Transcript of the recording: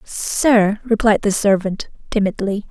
"Sir," replied the servant, timidly,